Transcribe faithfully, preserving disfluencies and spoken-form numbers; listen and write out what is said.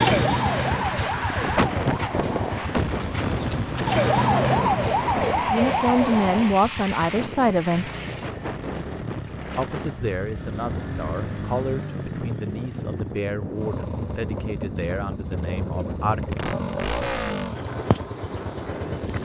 Uniformed men walk on either side of him. Opposite there is another star, colored between the knees of the Bear Warden, dedicated there under the name of Arkeon.